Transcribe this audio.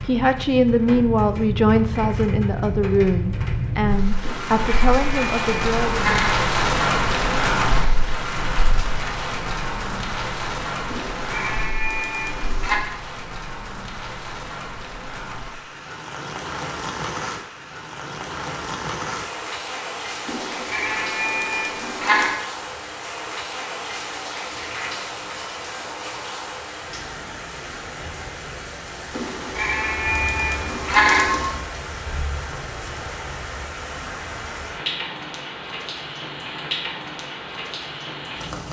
Heihachi in the meanwhile rejoined Sazan in the other room, and, after telling him of the girl